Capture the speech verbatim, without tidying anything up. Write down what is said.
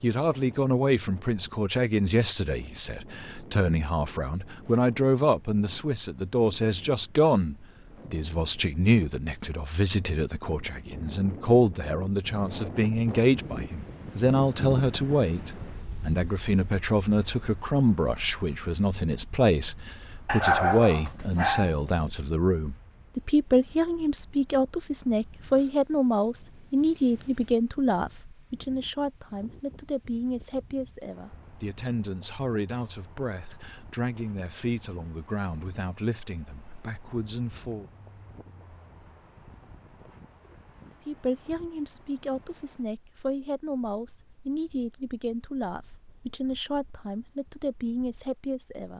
"You'd hardly gone away from Prince Korchagin's yesterday," he said, turning half round, "when I drove up, and the Swiss at the door says, 'Just gone.'" The izvozchik knew that Nekhludoff visited at the Korchagins and called there on the chance of being engaged by him. "Then I'll tell her to wait." And Agrafena Petrovna took a crumb brush which was not in its place, put it away, and sailed out of the room. The people, hearing him speak out of his neck, for he had no mouth, immediately began to laugh, which in a short time led to their being as happy as ever. The attendants hurried out of breath, dragging their feet along the ground without lifting them, backwards and forwards. People, hearing him speak out of his neck, for he had no mouth, immediately began to laugh, which in a short time led to their being as happy as ever.